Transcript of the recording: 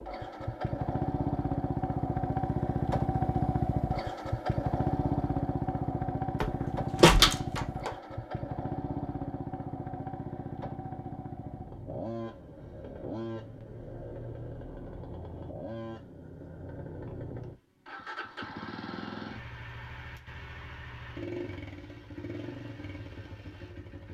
(no speech)